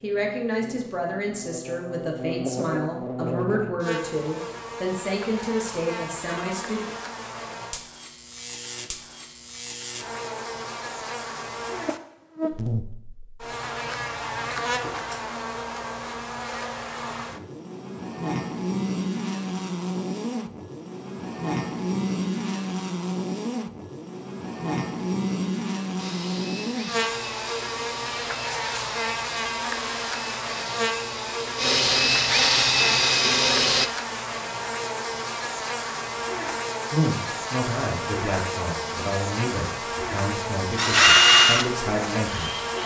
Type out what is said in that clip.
He recognized his brother and sister with a faint smile, a murmured word or two, then sank into a state of semi-stupor. Not I, replied Tom, but our neighbor, Count Snorri Goodson, and its High Mountain.